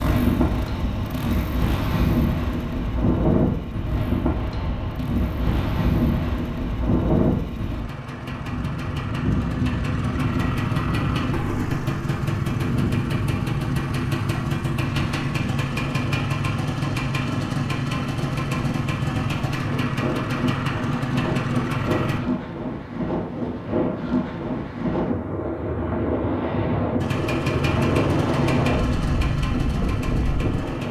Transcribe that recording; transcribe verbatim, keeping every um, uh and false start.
(no speech)